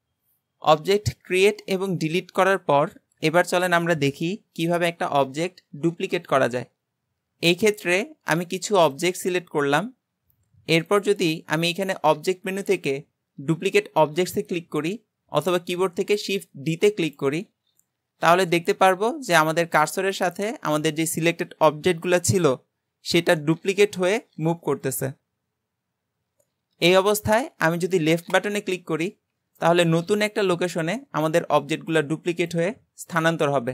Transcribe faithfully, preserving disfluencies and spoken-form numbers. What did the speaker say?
Object create এবং delete করার পর এবার চলেন আমরা দেখি কিভাবে একটা অবজেক্ট ডুপ্লিকেট করা যায়। এই ক্ষেত্রে আমি কিছু অবজেক্ট সিলেক্ট করলাম। এরপর যদি আমি এখানে অবজেক্ট মেনু থেকে ডুপ্লিকেট অবজেক্টসে ক্লিক করি অথবা কিবোর্ড থেকে শিফট ডিতে ক্লিক করি, তাহলে দেখতে পারবো যে আমাদের কার্সরের সাথে আমাদের যে সিলেক্টেড অবজেক্টগুলো ছিল সেটা ডুপ্লিকেট হয়ে মুভ করতেছে। এই অবস্থায় আমি যদি লেফট বাটনে ক্লিক করি তাহলে নতুন একটা লোকেশনে আমাদের অবজেক্টগুলো ডুপ্লিকেট হয়ে স্থানান্তর হবে।